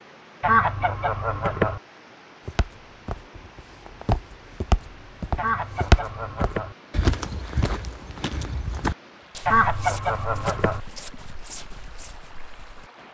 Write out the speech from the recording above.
(no speech)